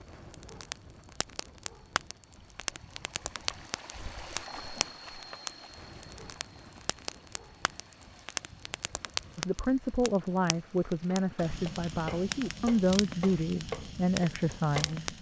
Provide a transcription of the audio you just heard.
The principle of life which was manifested by bodily heat from those duties and exercises